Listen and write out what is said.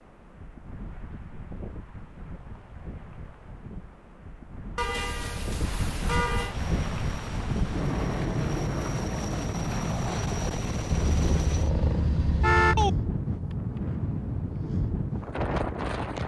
(no speech)